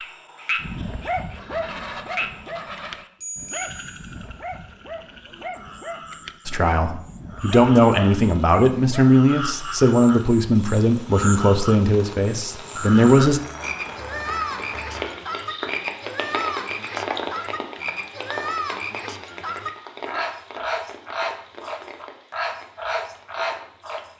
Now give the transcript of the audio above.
Trial. "You don't know anything about it, Mr. Mealyus?" said one of the policemen present, looking closely into his face. Then there was this...